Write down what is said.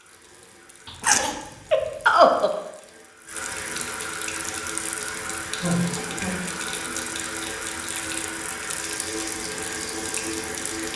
Oh.